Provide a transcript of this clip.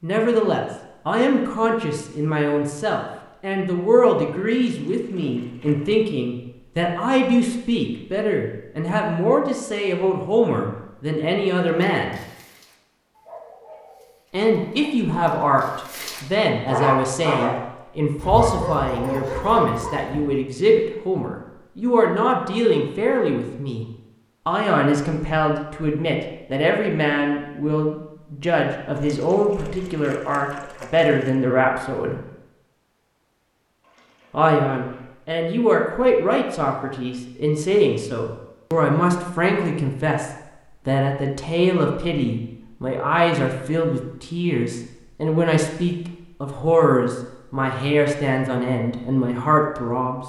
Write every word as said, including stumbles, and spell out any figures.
Nevertheless, I am conscious in my own self, and the world agrees with me in thinking that I do speak better and have more to say about Homer than any other man. And if you have art, then, as I was saying, in falsifying your promise that you would exhibit Homer, you are not dealing fairly with me. Ion is compelled to admit that every man will judge of his own particular art better than the rhapsode. Ion, and you are quite right, Socrates, in saying so, for I must frankly confess that at the tale of pity my eyes are filled with tears, and when I speak of horrors my hair stands on end and my heart throbs.